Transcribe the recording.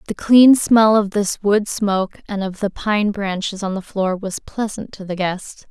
The clean smell of this wood smoke and of the pine branches on the floor was pleasant to the guest.